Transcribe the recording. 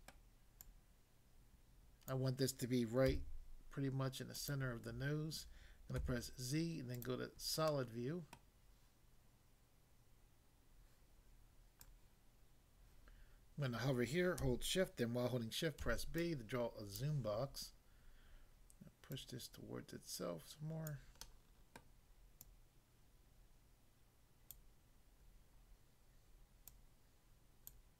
I want this to be right pretty much in the center of the nose. I'm going to press Z and then go to solid view. I'm going to hover here, hold shift, then while holding shift press B to draw a zoom box. Push this towards itself some more.